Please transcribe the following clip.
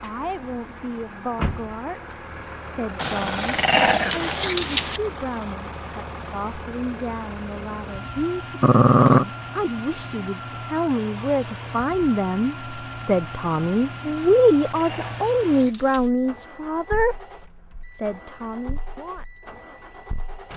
"I won't be a boggart," said Johnny, and see the two Brownies crept softly down the ladder into the room. "I wish you would tell me where to find them," said Tommy. "We are the only Brownies, father," said Tommy. "What?"